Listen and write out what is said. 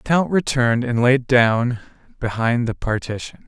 Count returned and laid down behind the partition.